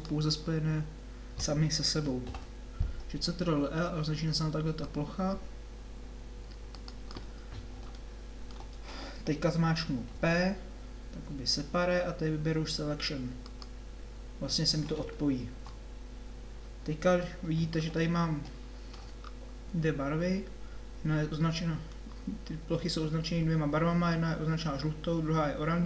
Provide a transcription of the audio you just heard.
pouze spojené sami se sebou. Že Ctrl-E a označí se nám takhle ta plocha. Teďka zmáčknu P, takoby separé a tady vyberu už selection. Vlastně se mi to odpojí. Teďka vidíte, že tady mám dvě barvy. Jedna je označena, ty plochy jsou označeny dvěma barvama, jedna je označena žlutou, druhá je oranžová.